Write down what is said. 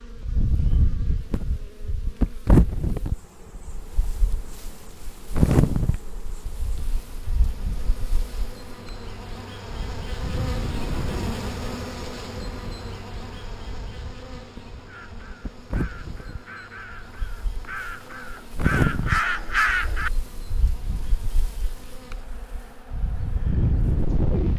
(no speech)